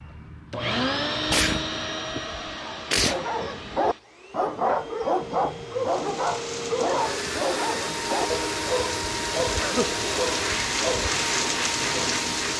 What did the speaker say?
(no speech)